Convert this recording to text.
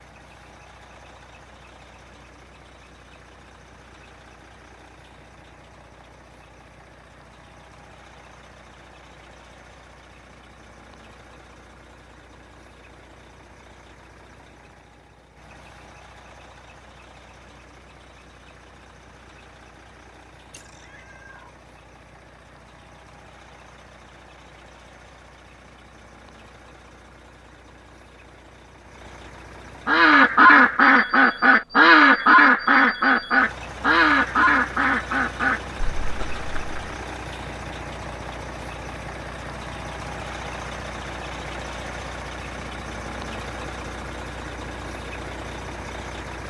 (no speech)